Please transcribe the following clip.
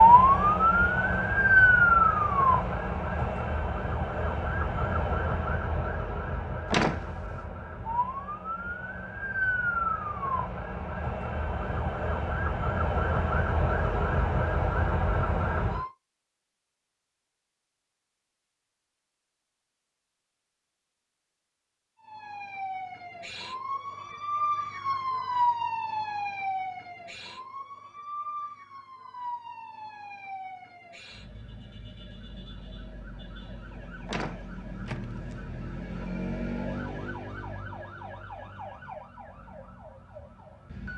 (no speech)